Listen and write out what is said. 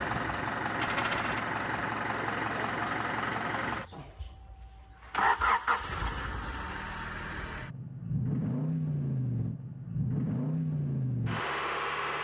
(no speech)